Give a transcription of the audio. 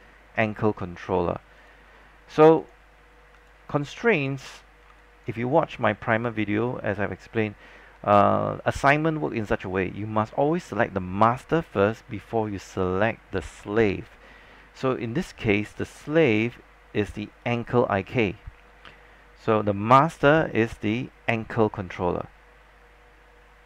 ankle controller. So constraints, if you watch my primer video, as I've explained, assignment work in such a way. You must always select the master first before you select the slave. So in this case, the slave is the ankle IK. So the master is the ankle controller.